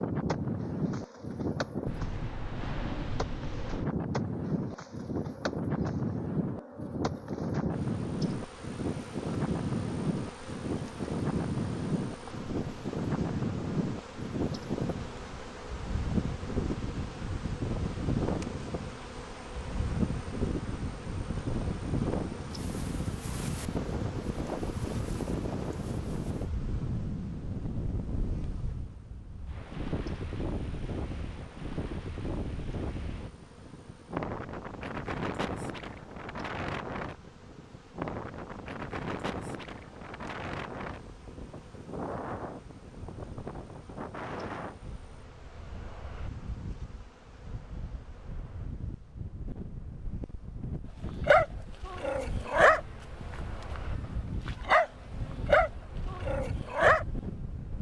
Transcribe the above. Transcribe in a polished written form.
(no speech)